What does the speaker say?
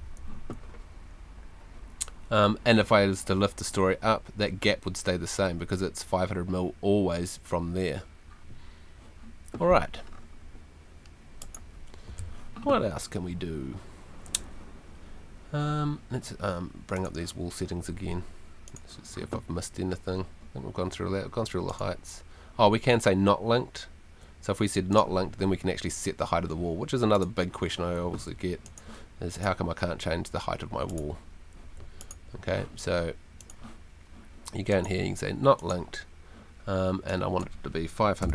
And if I was to lift the story up, that gap would stay the same because it's 500 mil always from there. Alright. What else can we do? Let's bring up these wall settings again. Let's just see if I've missed anything. I think we've gone through that. We've gone through all the heights. Oh, we can say not linked. So if we said not linked, then we can actually set the height of the wall, which is another big question I always get, is how come I can't change the height of my wall? Okay, so you go in here, you can say not linked, and I want it to be 500